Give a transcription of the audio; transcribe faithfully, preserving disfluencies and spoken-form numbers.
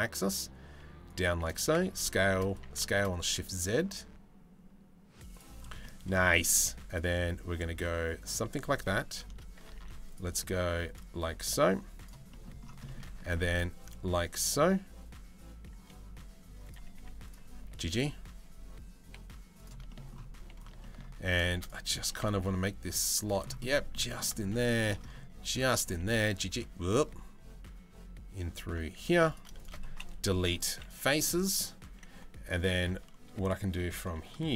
axis, down like so, scale, scale on Shift Z. Nice. And then we're going to go something like that. Let's go like so. And then like so. G G. And I just kind of want to make this slot. Yep, just in there. Just in there. G G. Whoop. In through here. Delete faces. And then what I can do from here.